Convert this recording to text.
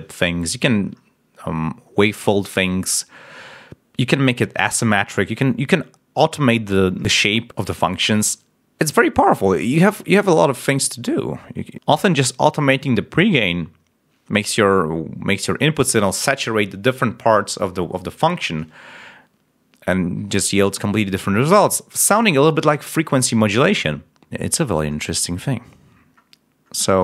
things. You can wavefold things. You can make it asymmetric. You can automate the shape of the functions. It's very powerful. You have a lot of things to do. Often just automating the pregain makes your input signal saturate the different parts of the function and just yields completely different results, sounding a little bit like frequency modulation. It's a very interesting thing. So